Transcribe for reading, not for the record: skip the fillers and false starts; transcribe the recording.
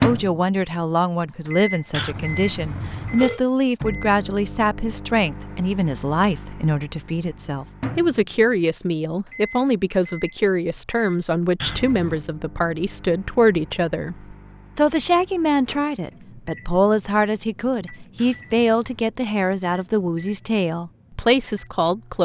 Ojo wondered how long one could live in such a condition, and if the leaf would gradually sap his strength and even his life in order to feed itself. It was a curious meal, if only because of the curious terms on which two members of the party stood toward each other. So the Shaggy Man tried it, but pull as hard as he could, he failed to get the hairs out of the Woozy's tail. Place is called